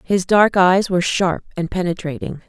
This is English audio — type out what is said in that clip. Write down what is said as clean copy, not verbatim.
His dark eyes were sharp and penetrating.